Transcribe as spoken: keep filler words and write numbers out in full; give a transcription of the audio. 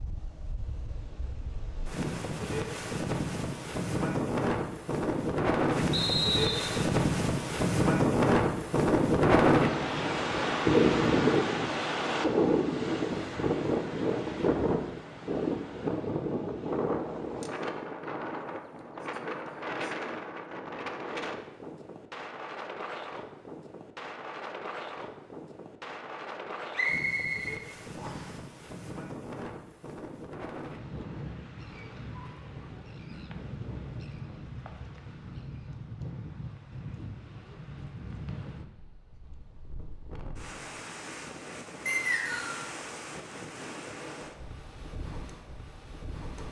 (no speech)